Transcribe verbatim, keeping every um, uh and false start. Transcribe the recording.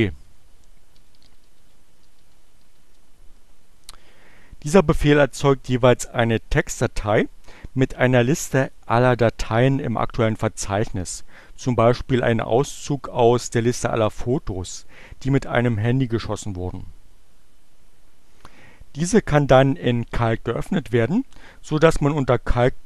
Dieser Befehl erzeugt jeweils eine Textdatei mit einer Liste aller Dateien im aktuellen Verzeichnis, zum Beispiel einen Auszug aus der Liste aller Fotos, die mit einem Handy geschossen wurden. Diese kann dann in Calc geöffnet werden, so dass man unter Calc